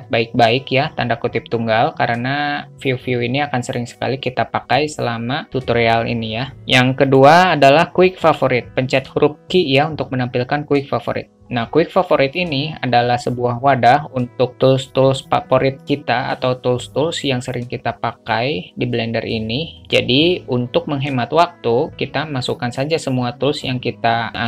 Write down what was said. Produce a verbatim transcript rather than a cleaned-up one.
baik-baik ya, tanda kutip tunggal, karena view-view ini akan sering sekali kita pakai selama tutorial ini ya. Yang kedua adalah quick favorite, pencet huruf key ya untuk menampilkan quick favorite. Nah, quick favorite ini adalah sebuah wadah untuk tools-tools favorit kita atau tools-tools yang sering kita pakai di Blender ini. Jadi, untuk menghemat waktu, kita masukkan saja semua tools yang kita